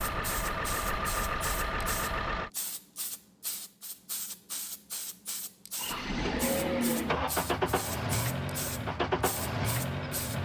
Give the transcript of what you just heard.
(no speech)